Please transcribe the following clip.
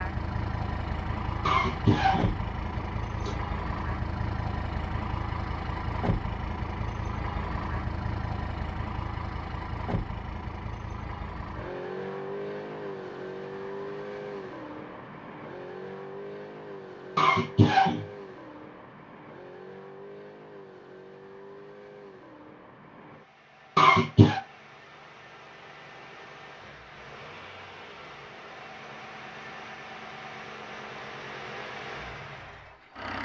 (no speech)